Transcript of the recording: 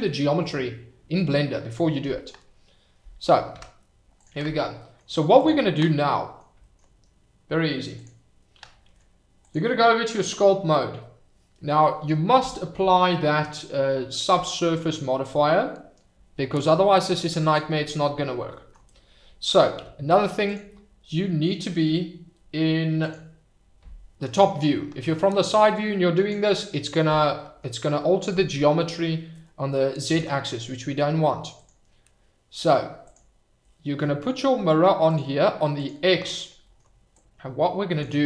the geometry in Blender before you do it. So here we go. So what we're going to do now, very easy. You're going to go over to your sculpt mode. Now you must apply that subsurface modifier, because otherwise this is a nightmare, it's not going to work. So another thing, you need to be in the top view. If you're from the side view and you're doing this, it's gonna alter the geometry on the Z axis, which we don't want. So you're gonna put your mirror on here on the X, and what we're gonna do